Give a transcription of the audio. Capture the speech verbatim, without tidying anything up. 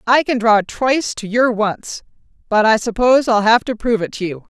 I can draw twice to your once, but I suppose I'll have to prove it to you.